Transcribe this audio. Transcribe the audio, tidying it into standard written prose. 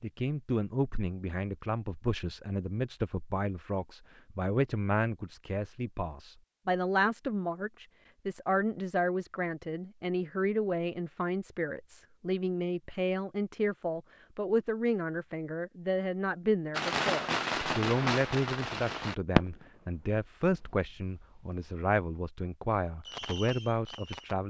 They came to an opening behind a clump of bushes and in the midst of a pile of rocks, by which a man could scarcely pass. By the last of March this ardent desire was granted, and he hurried away in fine spirits, leaving May pale and tearful, but with a ring on her finger that had not been there before. Jerome lettered his introduction to them, and their first question on his arrival was to inquire the whereabouts of his travelling companion.